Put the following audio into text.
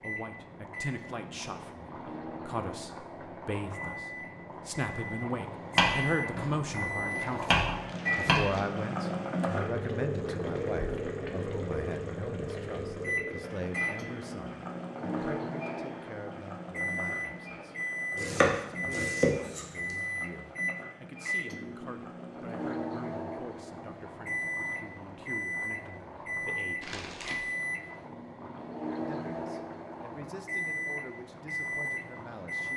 A white, actinic light shot from it, caught us, bathed us. Snap had been awake and heard the commotion of our encounter. Before I went, I recommended to my wife, of whom I had no mistrust, the slave and her son, and begged me to take care of them during my absence. I could see it in the cardinal, but I heard the rumbling voice of Dr. Frank from the interior connecting the A-10. Tenderness, and resisting an order which disappointed her malice, she